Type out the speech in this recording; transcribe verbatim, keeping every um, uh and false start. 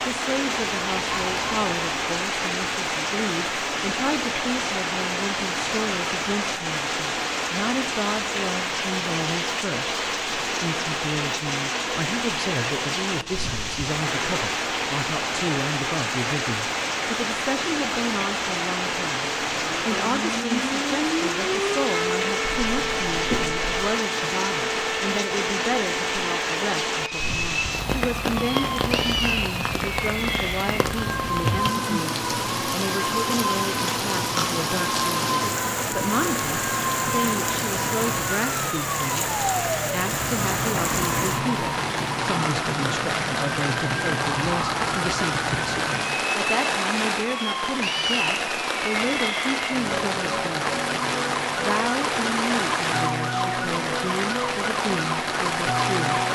The slaves of the household followed, of course, her mistress's lead, and tried to please her by inventing stories against Nancy. Not if God's love comes always first, answered the old man. I have observed that the wall of this house is ivy covered, right up to and above your bedroom. But the discussion had gone on for a long time, and Augustine suggested that the soul might have too much communication as well as the body, and that it would be better to put off the rest until tomorrow. She was condemned with her companions to be thrown to the wild beasts in the Amazon, and they were taken away and cast into a dark forest. But Monica, saying that she was slow to grasp these things, asked to have the argument repeated. Followers to the instructions I gave to the faithful last to the same case. At that time they dared not put him to death. They laid a few things over his back. Thou and me, she prayed again and again for the truth.